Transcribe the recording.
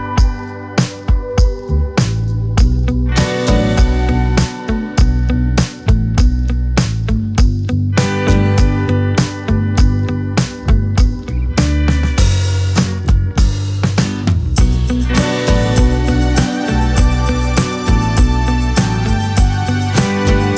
(no speech)